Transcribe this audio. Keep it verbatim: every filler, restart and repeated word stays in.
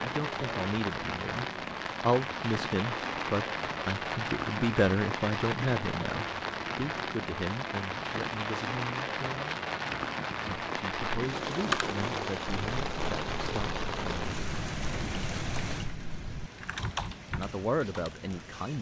I don't think I'll need him anymore. I'll miss him, but I think it would be better if I don't have him now. Be good to him, and let me visit him for a while." She proposed to do it, now that she had that start in life. Not a word about any kindness